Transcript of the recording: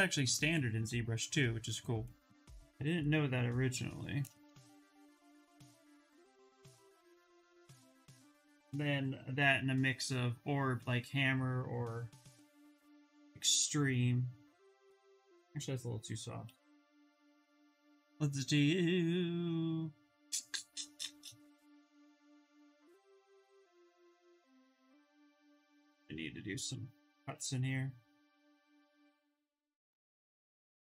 actually standard in ZBrush too, which is cool. I didn't know that originally. Then that in a mix of orb like hammer or extreme. Actually, that's a little too soft. Let's do... I need to do some cuts in here.